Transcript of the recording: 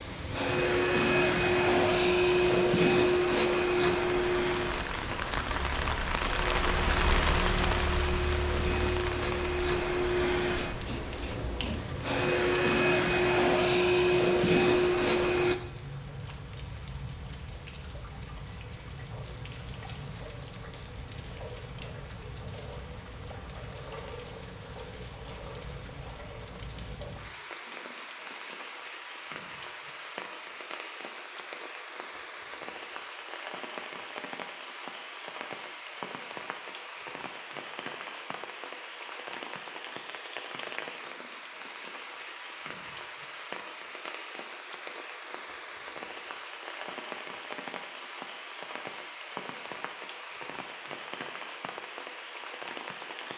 (no speech)